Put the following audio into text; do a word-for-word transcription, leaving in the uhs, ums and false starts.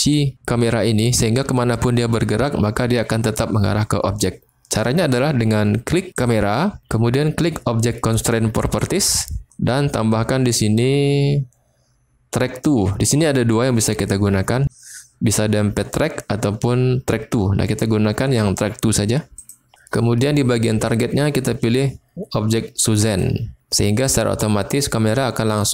kunci kamera ini sehingga kemanapun dia bergerak maka dia akan tetap mengarah ke objek. Caranya adalah dengan klik kamera, kemudian klik Object Constraint Properties, dan tambahkan di sini track dua. Di sini ada dua yang bisa kita gunakan. Bisa dempet track ataupun track dua. Nah, kita gunakan yang track dua saja. Kemudian di bagian targetnya kita pilih Object Suzanne. Sehingga secara otomatis kamera akan langsung